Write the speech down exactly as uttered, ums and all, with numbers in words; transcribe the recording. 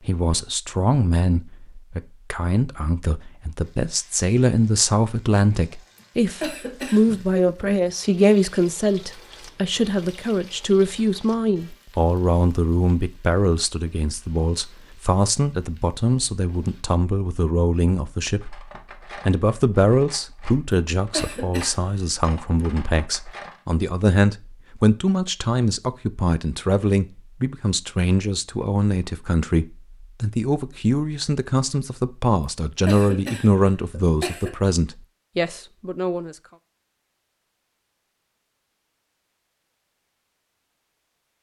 He was a strong man, a kind uncle, and the best sailor in the South Atlantic. If, moved by your prayers, he gave his consent, I should have the courage to refuse mine. All round the room big barrels stood against the walls, fastened at the bottom so they wouldn't tumble with the rolling of the ship. And above the barrels, pewter jugs of all sizes hung from wooden pegs. On the other hand, when too much time is occupied in traveling, we become strangers to our native country. And the over-curious in the customs of the past are generally ignorant of those of the present. Yes, but no one has come.